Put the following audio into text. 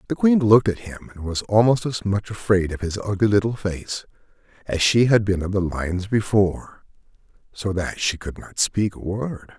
The Queen looked at him and was almost as much afraid of his ugly little face as she had been of the lion's before, so that she could not speak a word.